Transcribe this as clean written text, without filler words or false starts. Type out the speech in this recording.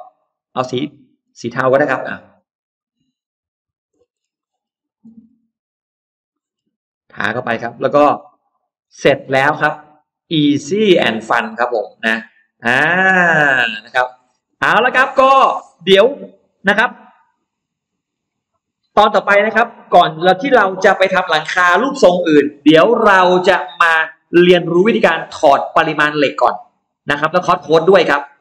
เอาสีเทาก็ได้ครับทาเข้าไปครับแล้วก็เสร็จแล้วครับ easy and fun ครับผมนะนะครับเอาละครับก็เดี๋ยวนะครับตอนต่อไปนะครับก่อนที่เราจะไปทำหลังคารูปทรงอื่นเดี๋ยวเราจะมาเรียนรู้วิธีการถอดปริมาณเหล็กก่อนนะครับแล้วคอร์สโค้ดด้วยครับ